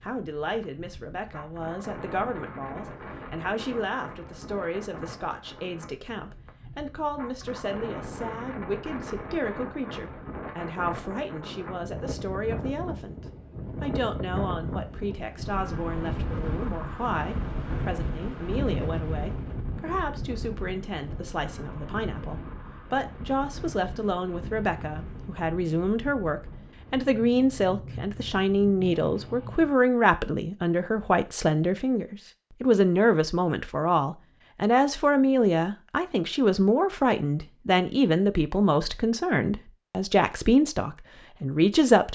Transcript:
How delighted Miss Rebecca was at the Government balls, and how she laughed at the stories of the Scotch aides de camp, and called Mr. Sedley a sad, wicked, satirical creature, and how frightened she was at the story of the elephant. I don't know on what pretext Osborne left the room, or why. Presently Amelia went away, perhaps to superintend the slicing of the pineapple; but Jos was left alone with Rebecca, who had resumed her work, and the green silk and the shining needles were quivering rapidly under her white slender fingers. It was a nervous moment for all, and as for Amelia, I think she was more frightened than even the people most concerned, as Jack's beanstalk, and reaches up